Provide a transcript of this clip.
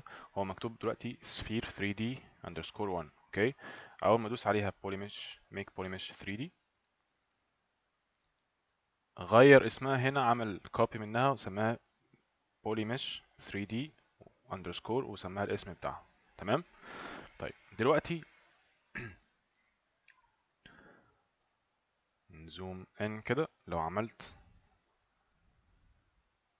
هو مكتوب دلوقتي sphere 3D _ 1. اوكي، اول ما ادوس عليها make polymesh 3D غير اسمها هنا، عمل كوبي منها وسماها polymesh 3D _ وسماها الاسم بتاعها. تمام. طيب دلوقتي نزوم ان كده، لو عملت